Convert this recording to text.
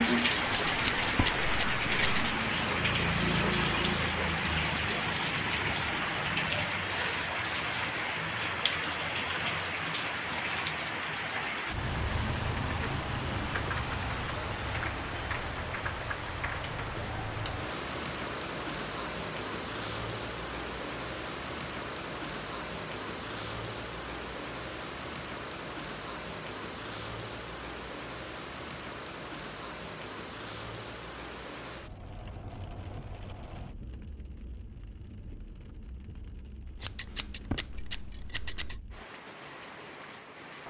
(no speech)